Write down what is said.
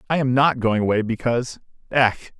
I am not going away because,